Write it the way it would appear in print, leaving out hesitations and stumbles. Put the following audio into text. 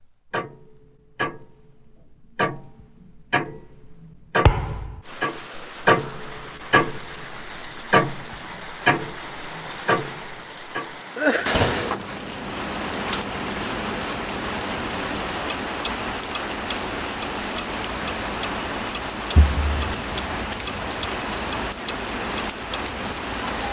(no speech)